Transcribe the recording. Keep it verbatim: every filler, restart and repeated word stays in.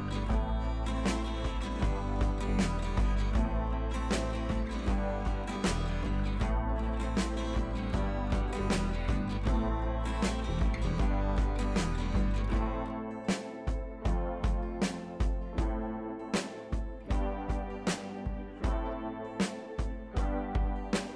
(no speech)